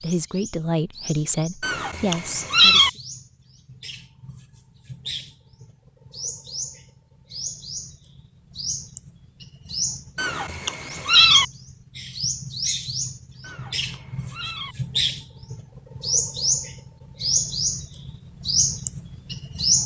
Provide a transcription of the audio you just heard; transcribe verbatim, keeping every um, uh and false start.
To his great delight, Hetty said, "Yes, that is..."